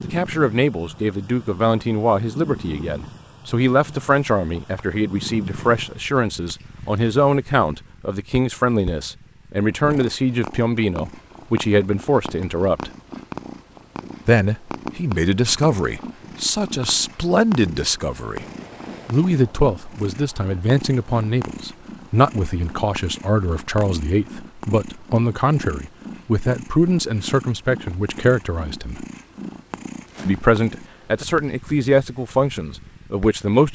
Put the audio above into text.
The capture of Naples gave the Duke of Valentinois his liberty again, so he left the French army after he had received fresh assurances on his own account of the king's friendliness, and returned to the siege of Piombino, which he had been forced to interrupt. Then he made a discovery. Such a splendid discovery. Louis XII was this time advancing upon Naples, not with the incautious ardor of Charles VIII, but, on the contrary, with that prudence and circumspection which characterized him. To be present at certain ecclesiastical functions, of which the most